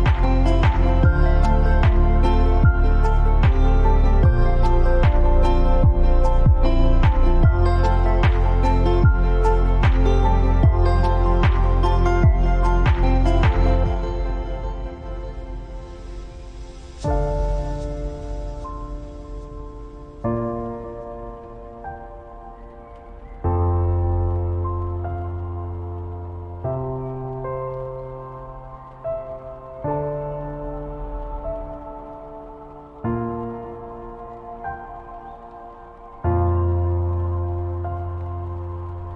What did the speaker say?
(no speech)